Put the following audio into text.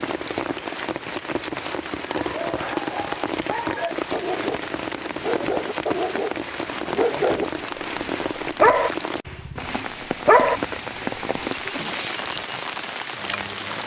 (no speech)